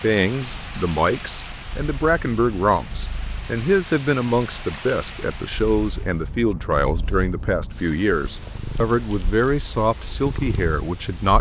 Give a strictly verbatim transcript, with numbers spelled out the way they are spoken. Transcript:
Fangs, the Mikes, and the Brackenberg Roms, and his have been amongst the best at the shows and the field trials during the past few years, covered with very soft silky hair which had not